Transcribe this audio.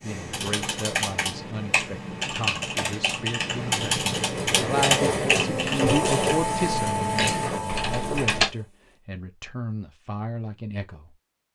Then it breaks up by this unexpected time to this spiritual investment. Arrive before Tissot at the register and return the fire like an echo.